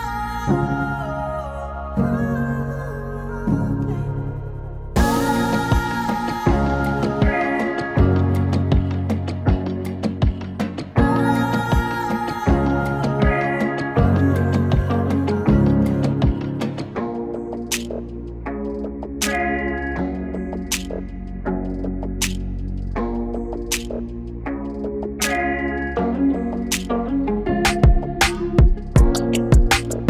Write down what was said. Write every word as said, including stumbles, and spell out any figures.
(no speech)